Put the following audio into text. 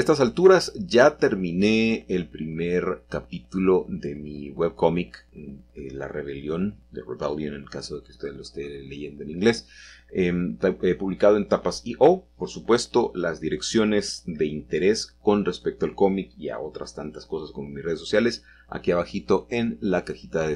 A estas alturas ya terminé el primer capítulo de mi webcómic, La Rebelión, The Rebellion, en caso de que ustedes lo estén leyendo en inglés, publicado en Tapas.io. Por supuesto, las direcciones de interés con respecto al cómic y a otras tantas cosas como mis redes sociales, aquí abajito en la cajita de